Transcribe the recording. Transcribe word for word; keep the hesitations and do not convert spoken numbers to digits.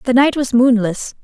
The night was moonless,